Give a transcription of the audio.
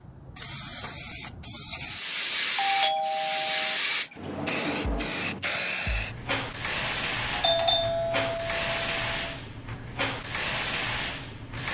(no speech)